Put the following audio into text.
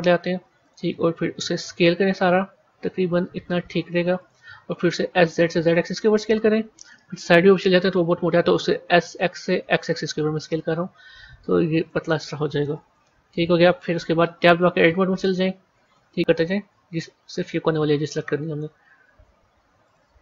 जाते हैं, ठीक, और फिर उसे स्केल करें सारा तकरीबन इतना ठीक रहेगा, और फिर से Z से Z एक्सिस के ऊपर स्केल करें, फिर साइड व्यू चल जाते हैं तो वो बहुत मोटा है तो उसे SX से X एक्सिस के ऊपर मैं स्केल कर रहा हूँ, तो ये पतला इस तरह हो जाएगा, ठीक हो गया। फिर उसके बाद टैब दबा के एडिट मोड में चल जाएँ, ठीक करते जाएँ, सिर्फ ये कोने वाली एजेस सेलेक्ट करनी है हमने।